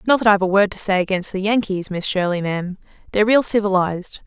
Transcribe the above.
Not that I have a word to say against the Yankees, Miss Shirley, ma'am. They're real civilised.